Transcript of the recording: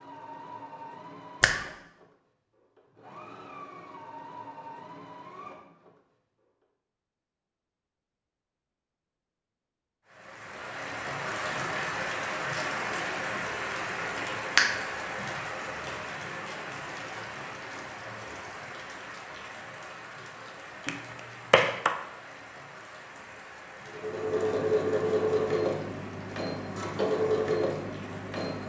(no speech)